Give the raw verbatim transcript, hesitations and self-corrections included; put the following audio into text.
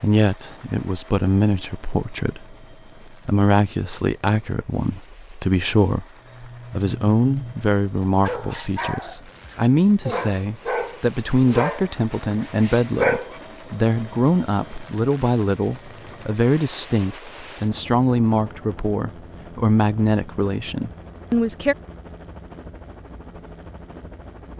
And yet it was but a miniature portrait, a miraculously accurate one, to be sure, of his own very remarkable features. I mean to say that between Doctor Templeton and Bedloe, there had grown up, little by little, a very distinct and strongly marked rapport, or magnetic relation. And was care-